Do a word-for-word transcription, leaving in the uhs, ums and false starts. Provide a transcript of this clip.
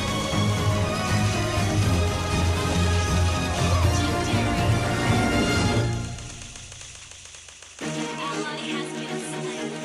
(no speech)